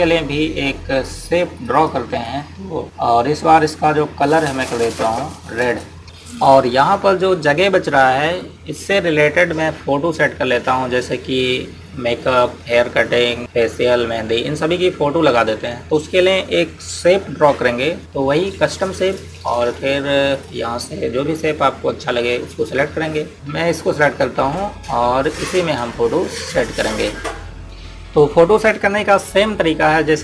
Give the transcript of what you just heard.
लिए भी एक शेप ड्रॉ करते हैं तो, और इस बार इसका जो कलर है मैं कर लेता हूँ रेड। और यहाँ पर जो जगह बच रहा है इससे रिलेटेड मैं फ़ोटो सेट कर लेता हूँ, जैसे कि makeup, hair cutting, facial, mehndi, इन सभी की फ़ोटो लगा देते हैं। तो उसके लिए एक शेप ड्रॉ करेंगे, तो वही कस्टम शेप, और फिर यहाँ से जो भी शेप आपको अच्छा लगे उसको सेलेक्ट करेंगे। मैं इसको सेलेक्ट करता हूँ और इसी में हम फ़ोटो सेट करेंगे। तो फ़ोटो सेट करने का सेम तरीका है जैसे